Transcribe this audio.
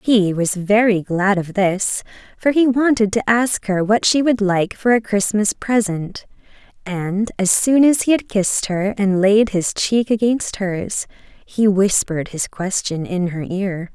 He was very glad of this, for he wanted to ask her what she would like for a Christmas present. And as soon as he had kissed her and laid his cheek against hers, he whispered his question in her ear.